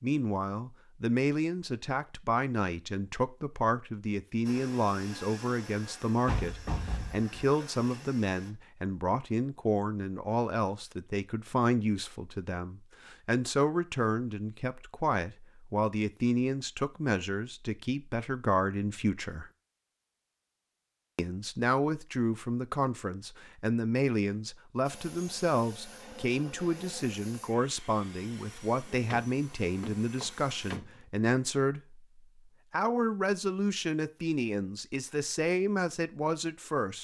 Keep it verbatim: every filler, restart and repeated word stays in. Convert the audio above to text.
Meanwhile, the Malians attacked by night and took the part of the Athenian lines over against the market, and killed some of the men, and brought in corn and all else that they could find useful to them, and so returned and kept quiet, while the Athenians took measures to keep better guard in future. The Athenians now withdrew from the conference, and the Malians, left to themselves, came to a decision corresponding with what they had maintained in the discussion, and answered, "Our resolution, Athenians, is the same as it was at first.